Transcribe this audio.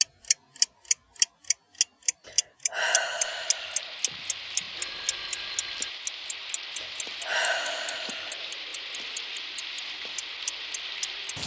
(no speech)